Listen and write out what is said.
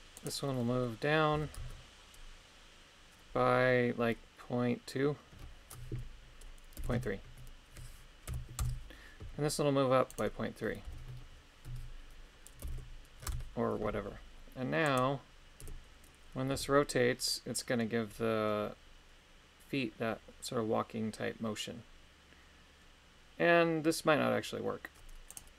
This one will move down by like 0.2, 0.3. And this one will move up by 0.3. Or whatever. And now, when this rotates, it's going to give the feet that sort of walking type motion. And this might not actually work.